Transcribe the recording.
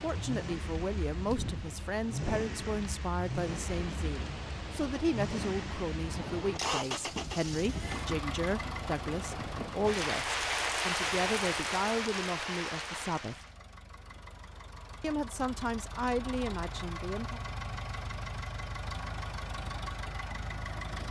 Fortunately for William, most of his friends' parents were inspired by the same theme, so that he met his old cronies of the weekdays, Henry, Ginger, Douglas, all the rest, and together they beguiled the monotony of the Sabbath. William had sometimes idly imagined the impact